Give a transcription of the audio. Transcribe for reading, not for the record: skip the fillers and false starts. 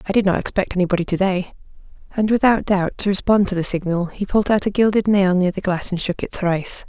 I did not expect anybody today." And without doubt, to respond to the signal, he pulled out a gilded nail near the glass and shook it thrice.